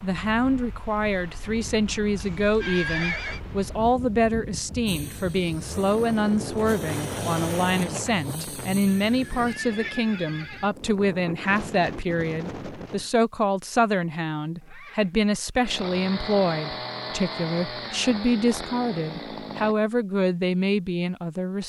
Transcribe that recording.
The hound required 3 centuries ago even was all the better esteemed for being slow and unswerving on a line of scent, and in many parts of the kingdom, up to within half that period, the so-called southern hound had been especially employed. Particular should be discarded, however good they may be in other respects.